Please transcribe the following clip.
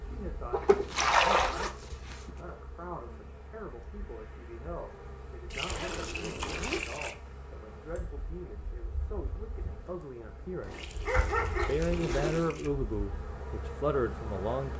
He had thought, what a crowd of such terrible people as he beheld. They did not look like human beings at all, but like dreadful demons. They were so wicked and ugly in appearance, bearing the banner of Ullagu, which fluttered from a long